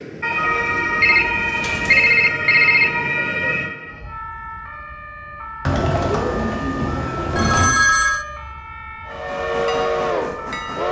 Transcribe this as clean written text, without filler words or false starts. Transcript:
(no speech)